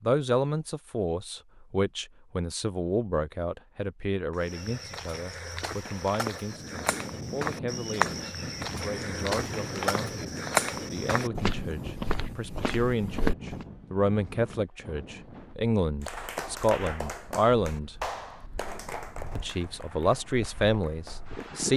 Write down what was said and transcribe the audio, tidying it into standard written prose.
those elements of force which, when the Civil War broke out, had appeared arrayed against each other, were combined against him. All the Cavaliers, the great majority of the Round People, the Anglican Church, the Presbyterian Church, the Roman Catholic Church, England, Scotland, Ireland, the chiefs of illustrious families,